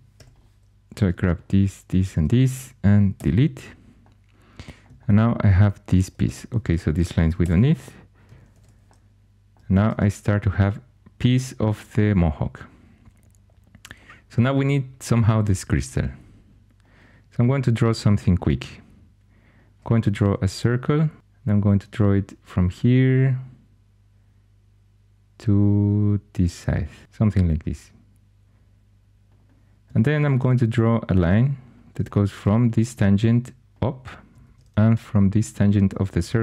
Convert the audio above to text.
So I grab this, this, and this, and delete. And now I have this piece. Okay, so these lines we don't need. Now I start to have piece of the mohawk. So now we need somehow this crystal. So I'm going to draw something quick. I'm going to draw a circle. And I'm going to draw it from here to this side, something like this. And then I'm going to draw a line that goes from this tangent up and from this tangent of the circle